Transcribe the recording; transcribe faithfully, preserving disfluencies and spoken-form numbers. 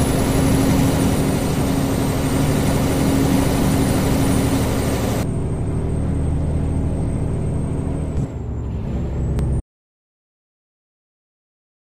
(no speech)